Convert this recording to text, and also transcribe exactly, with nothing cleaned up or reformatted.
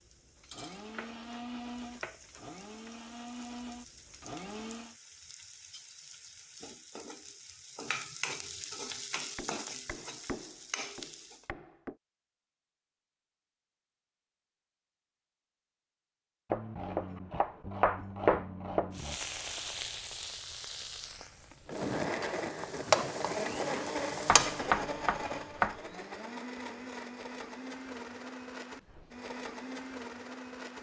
(no speech)